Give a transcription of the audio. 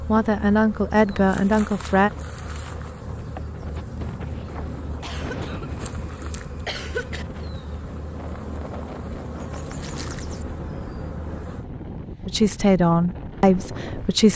Mother and Uncle Edgar and Uncle Fred. But she stayed on. But she